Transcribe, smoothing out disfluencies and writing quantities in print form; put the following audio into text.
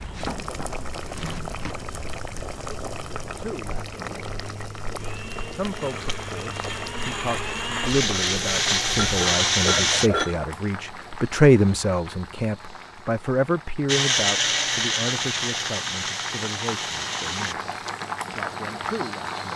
Some folks, of course, who talk glibly about the simple life when it is safely out of reach, betray themselves in camp by forever peering about for the artificial excitement of civilization they meet.